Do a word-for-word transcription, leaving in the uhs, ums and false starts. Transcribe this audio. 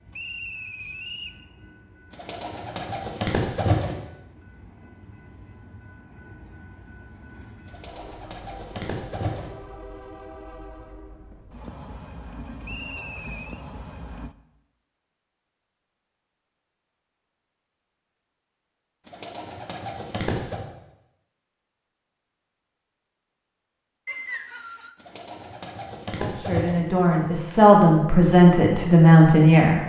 And adorned is seldom presented to the mountaineer.